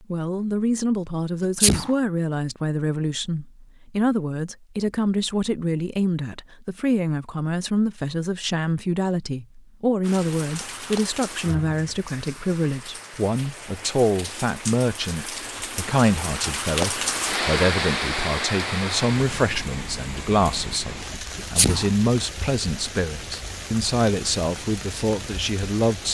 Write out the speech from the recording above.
Well, the reasonable part of those hopes were realized by the revolution. In other words, it accomplished what it really aimed at, the freeing of commerce from the fetters of sham feudality. Or, in other words, the destruction of aristocratic privilege. One, a tall, fat merchant, a kind-hearted fellow, had evidently partaken of some refreshments and a glass or something, and was in most pleasant spirits, reconcile itself with the thought that she had loved